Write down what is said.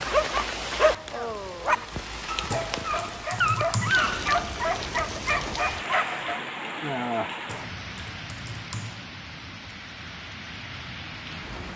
(no speech)